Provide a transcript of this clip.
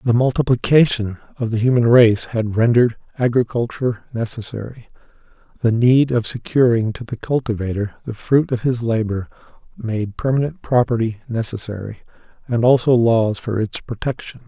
The multiplication of the human race had rendered agriculture necessary. The need of securing to the cultivator the fruit of his labor made permanent property necessary, and also laws for its protection.